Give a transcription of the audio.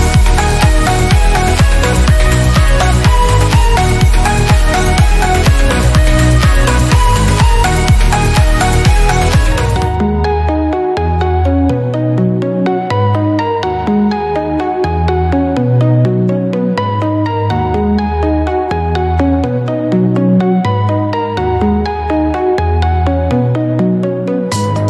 (no speech)